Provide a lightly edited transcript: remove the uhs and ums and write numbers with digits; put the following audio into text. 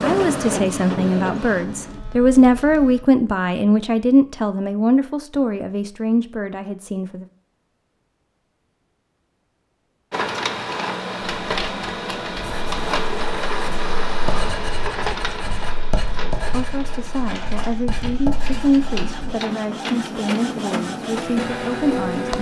If I was to say something about birds, there was never a week went by in which I didn't tell them a wonderful story of a strange bird I had seen for the or thrust aside while every greedy, tickling priest that arrived from Spain and Italy received with open arms